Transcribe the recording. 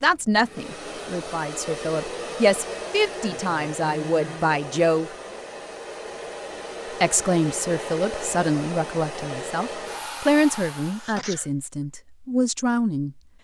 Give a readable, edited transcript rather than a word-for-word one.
"That's nothing," replied Sir Philip. "Yes, 50 times I would, by Jove!" exclaimed Sir Philip, suddenly recollecting himself. Clarence Hervey, at this instant, was drowning.